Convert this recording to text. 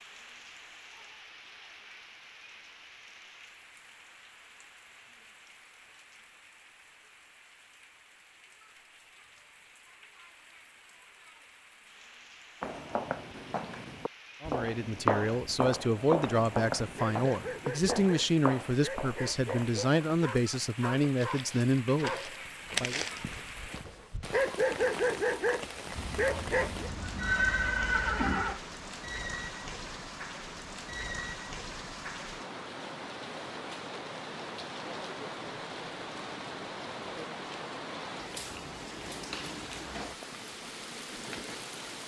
Material so as to avoid the drawbacks of fine ore. Existing machinery for this purpose had been designed on the basis of mining methods then in vogue.